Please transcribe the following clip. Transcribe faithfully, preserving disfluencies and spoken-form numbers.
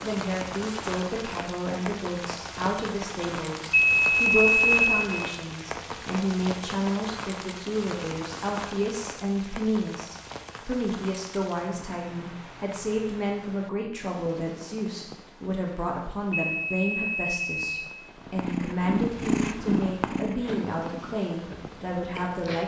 Then carefully poured the kettle and the bits out of the stables. He broke through the foundations, and he made channels with the two rivers, Alpheus and Peneus. Prometheus, the wise Titan, had saved men from a great trouble that Zeus would have brought upon them by slaying Hephaestus, and he commanded him to make a being out of clay that would have the likeness